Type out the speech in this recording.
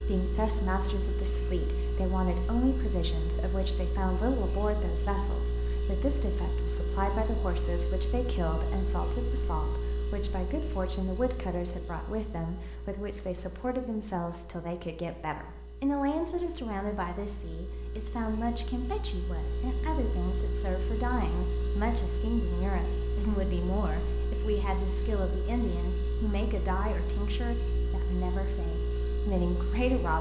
Being best masters of this fleet, they wanted only provisions, of which they found little aboard those vessels, but this defect was supplied by the horses, which they killed, and salted with salt, which by good fortune the woodcutters had brought with them, with which they supported themselves till they could get better. In the lands that are surrounded by this sea is found much campeche wood, and other things that serve for dyeing, much esteemed in Europe, and would be more, if we had the skill of the Indians, who make a dye or tincture that never fades, knitting great